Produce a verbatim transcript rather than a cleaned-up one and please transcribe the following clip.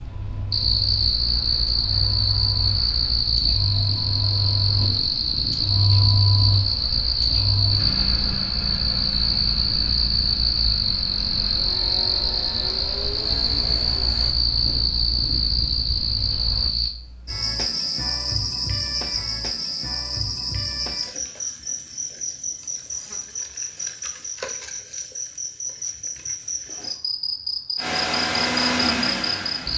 (no speech)